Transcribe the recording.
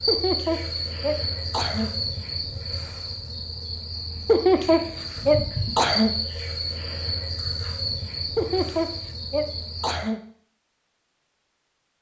(no speech)